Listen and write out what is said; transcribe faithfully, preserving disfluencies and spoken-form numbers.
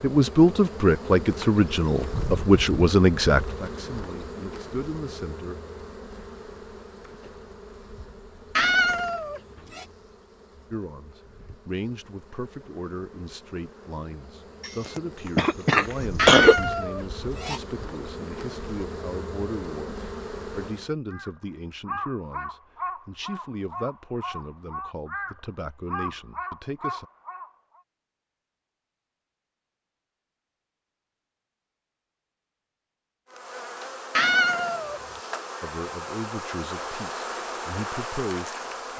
It was built of brick like its original, of which it was an exact facsimile, and it stood in the center. Hurons, ranged with perfect order in straight lines. Thus it appears that the Wyandot, whose name is so conspicuous in the history of our border wars, are descendants of the ancient Hurons, and chiefly of that portion of them called the Tobacco Nation. To take us of overtures of peace, and he proposed